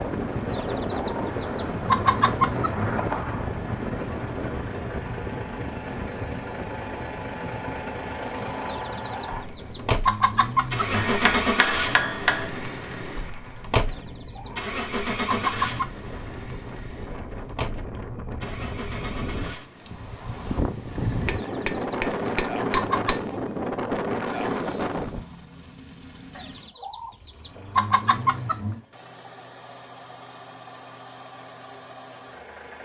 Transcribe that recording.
(no speech)